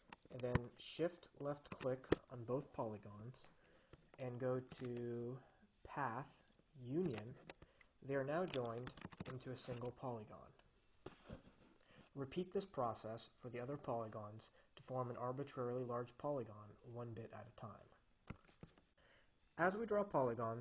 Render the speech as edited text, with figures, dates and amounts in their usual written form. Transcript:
and then shift left click on both polygons and go to Path, Union. They are now joined into a single polygon. Repeat this process for the other polygons to form an arbitrarily large polygon 1 bit at a time. As we draw polygons,